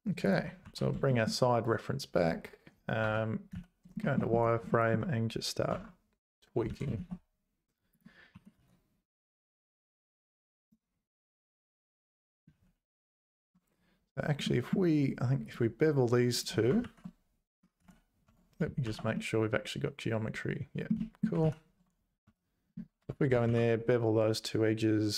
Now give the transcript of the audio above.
Okay, so I'll bring our side reference back, go into wireframe and just start tweaking. So actually, if we bevel these two, let me just make sure we've actually got geometry. Yeah, cool. If we go in there, bevel those two edges,